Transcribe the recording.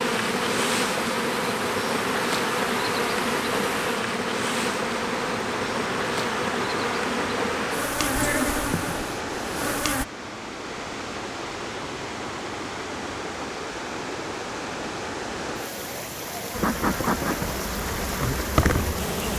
(no speech)